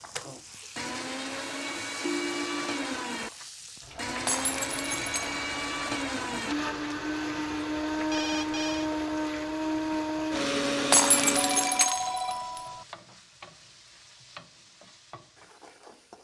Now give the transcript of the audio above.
(no speech)